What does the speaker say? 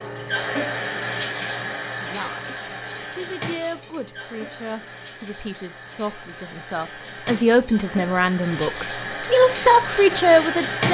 "Yard. 'Tis a dear, good creature," he repeated softly to himself as he opened his memorandum book. "Just a creature with a